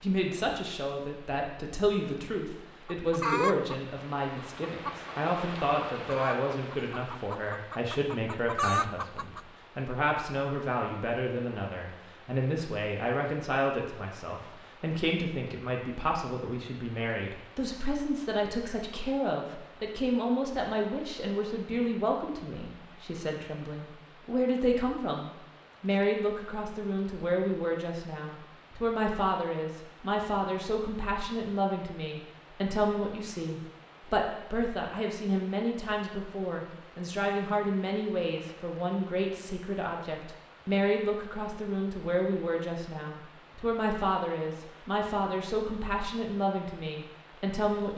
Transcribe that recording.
He made such a show of it that, to tell you the truth, it was the origin of my misgivings. I often thought that though I wasn't good enough for her, I should make her a kind husband, and perhaps know her value better than another, and in this way I reconciled it to myself, and came to think it might be possible that we should be married. Those presents that I took such care of, that came almost at my wish and were so dearly welcome to me," she said, trembling. "Where did they come from?" "Mary, look across the room to where we were just now, to where my father is, my father, so compassionate and loving to me, and tell me what you see." "But, Bertha, I have seen him many times before, and striving hard in many ways for one great sacred object." "Mary, look across the room to where we were just now, to where my father is, my father, so compassionate and loving to me, and tell me what you see."